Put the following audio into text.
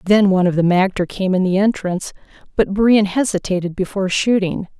Then one of the magter came in the entrance, but Brian hesitated before shooting.